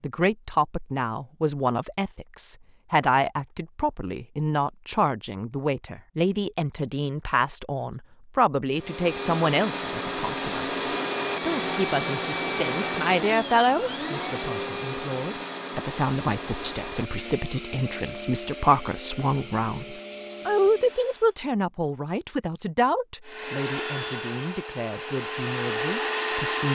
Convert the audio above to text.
The great topic now was one of ethics. Had I acted properly in not charging the waiter? Lady Enterdean passed on, probably to take someone else into confidence. "Don't keep us in suspense, my dear fellow," Mr. Parker implored. At the sound of my footsteps and precipitate entrance, Mr. Parker swung round. "Oh, the things will turn up all right, without a doubt," Lady Enterdean declared good-humouredly. To see